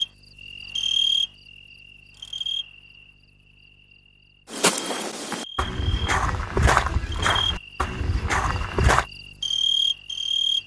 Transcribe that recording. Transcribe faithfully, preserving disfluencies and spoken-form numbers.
(no speech)